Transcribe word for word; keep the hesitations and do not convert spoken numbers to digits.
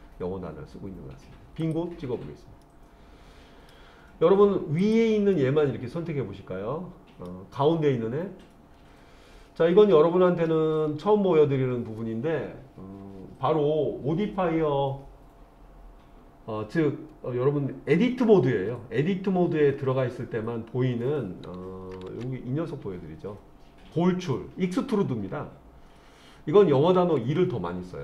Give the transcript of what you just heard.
영어 단어를 쓰고 있는 것 같습니다. 빈 곳 찍어보겠습니다. 여러분 위에 있는 얘만 이렇게 선택해 보실까요? 어, 가운데 있는 애. 자, 이건 여러분한테는 처음 보여드리는 부분인데 어, 바로 모디파이어 어, 즉 어, 여러분 에디트 모드예요. 에디트 모드에 들어가 있을 때만 보이는 어, 여기 이 녀석 보여드리죠. 볼출, 익스트루드입니다. 이건 영어 단어 이를 더 많이 써요.